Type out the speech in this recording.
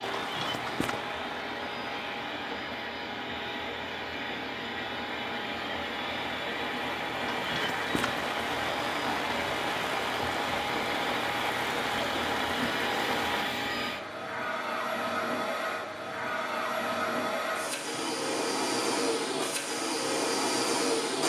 (no speech)